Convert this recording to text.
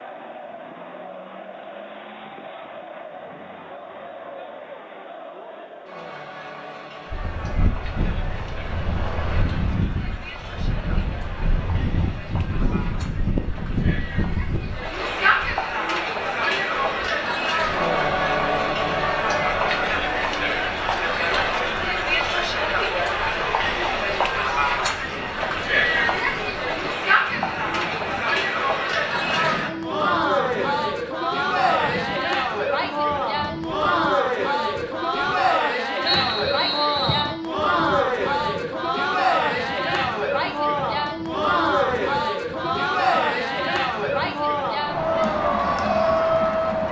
(no speech)